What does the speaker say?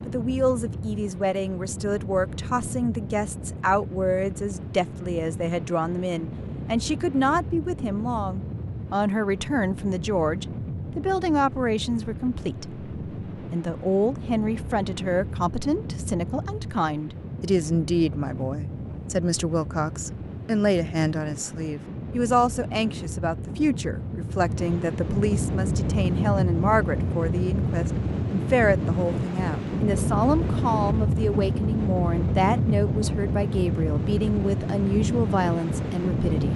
But the wheels of Evie's wedding were still at work, tossing the guests outwards as deftly as they had drawn them in, and she could not be with him long. On her return from the George, the building operations were complete, and the old Henry fronted her, competent, cynical, and kind. "It is indeed, my boy," said Mr. Wilcox, and laid a hand on his sleeve. He was also anxious about the future, reflecting that the police must detain Helen and Margaret for the inquest and ferret the whole thing out. In the solemn calm of the awakening morn, that note was heard by Gabriel, beating with unusual violence and rapidity.